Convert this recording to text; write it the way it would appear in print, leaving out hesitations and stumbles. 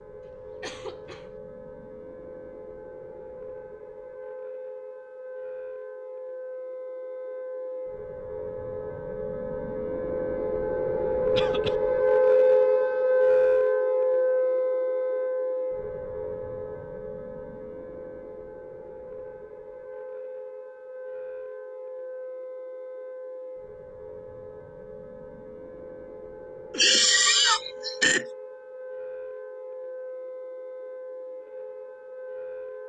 (no speech)